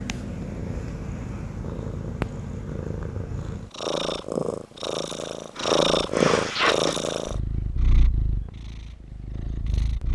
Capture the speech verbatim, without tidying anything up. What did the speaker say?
(no speech)